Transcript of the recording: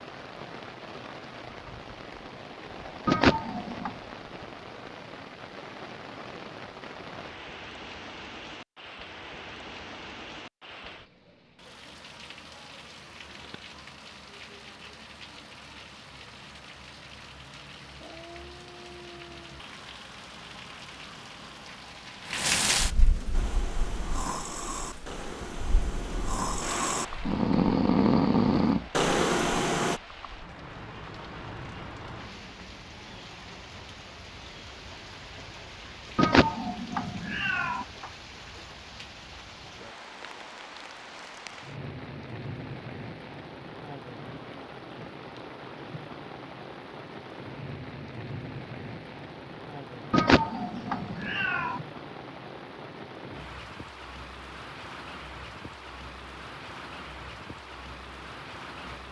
(no speech)